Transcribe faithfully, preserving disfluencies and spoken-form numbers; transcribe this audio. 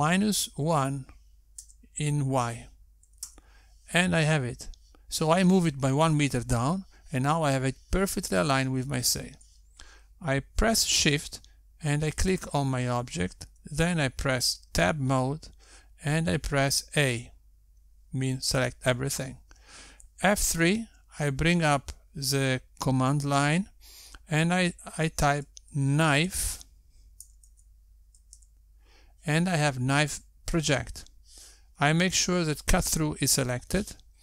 minus one in y, and I have it. So I move it by one meter down, and now I have it perfectly aligned with my sail. I press shift and I click on my object, then I press tab mode and I press A, means select everything. F three, I bring up the command line and I, I type knife, and I have knife project. I make sure that cut through is selected,